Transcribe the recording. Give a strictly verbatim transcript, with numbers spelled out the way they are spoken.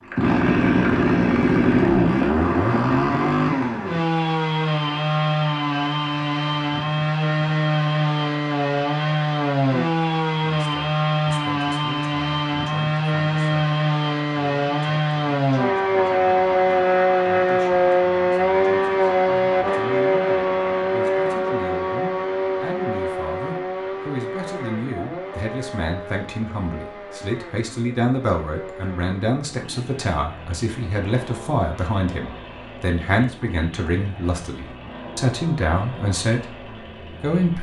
Thanked him humbly, slid hastily down the bell rope and ran down the steps of the tower as if he had left a fire behind him. Then Hans began to ring lustily, sat him down and said, "Go in